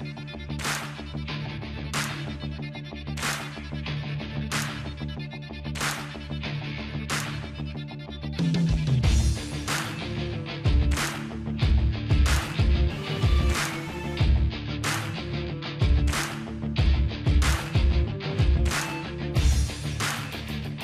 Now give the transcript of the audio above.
(no speech)